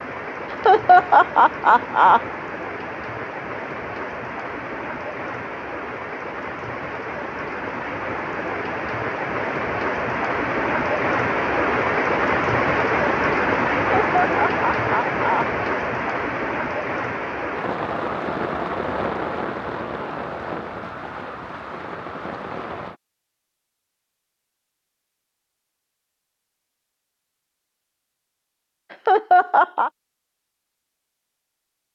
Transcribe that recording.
(no speech)